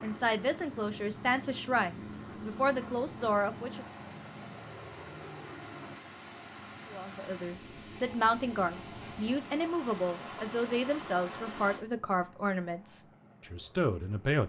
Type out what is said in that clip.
Inside this enclosure stands a shrine, before the closed door of which along the other sit mounting guard, mute and immovable, as though they themselves were part of the carved ornaments. Bestowed in a pale